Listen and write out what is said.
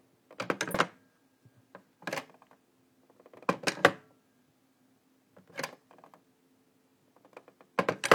(no speech)